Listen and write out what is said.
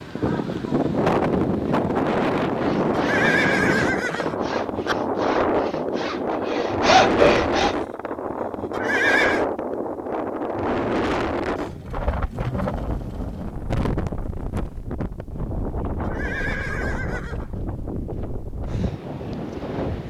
(no speech)